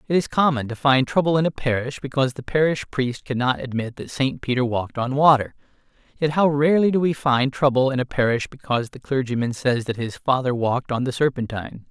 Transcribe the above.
It is common to find trouble in a parish because the parish priest cannot admit that St. Peter walked on water. Yet how rarely do we find trouble in a parish because the clergyman says that his father walked on the Serpentine?